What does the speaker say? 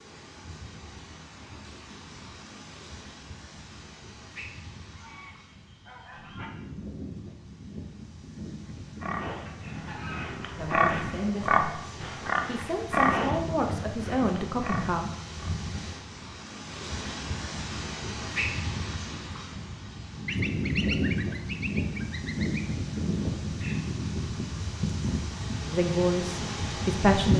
He sent some small dwarfs of his own to Copenhagen. The voice, his passionate